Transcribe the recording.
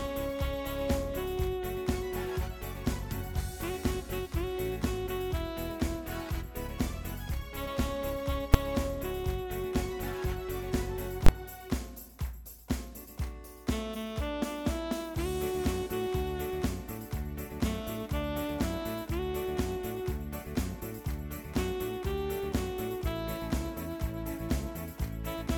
(no speech)